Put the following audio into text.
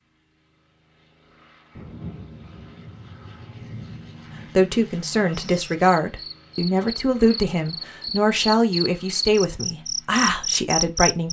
Though too concerned to disregard, "You never to allude to him, nor shall you if you stay with me. Ah!" she added, brightening,